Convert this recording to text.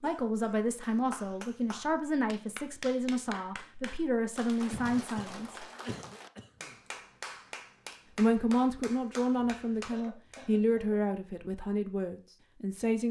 Michael was up by this time also, looking as sharp as a knife, as 6 blades in a saw, but Peter suddenly signed silence. And when commands could not draw Nana from the kennel, he lured her out of it with honeyed words, and seizing